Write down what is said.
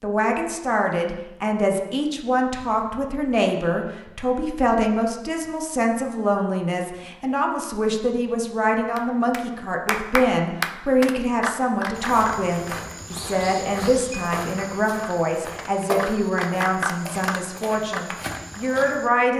The wagon started, and as each one talked with her neighbor, Toby felt a most dismal sense of loneliness and almost wished that he was riding on the monkey cart with Ben, where he could have someone to talk with, he said, and this time in a gruff voice, as if he were announcing some misfortune. "You're to ride